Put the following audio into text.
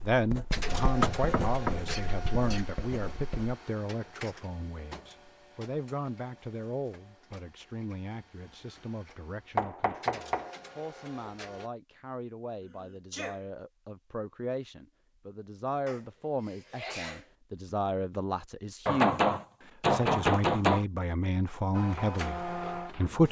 Then, the Hans quite obviously have learned that we are picking up their electrophone waves, for they've gone back to their old, but extremely accurate system of directional control. Horse and man are alike carried away by the desire of procreation, but the desire of the former is equine, the desire of the latter is huge. Such as might be made by a man falling heavily, and foot